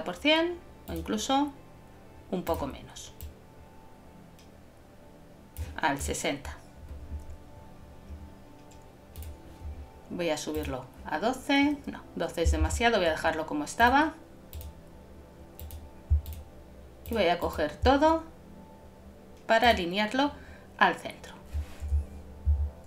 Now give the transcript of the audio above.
50% o incluso un poco menos, al 60%. Voy a subirlo a 12, no, 12 es demasiado, voy a dejarlo como estaba. Y voy a coger todo para alinearlo al centro.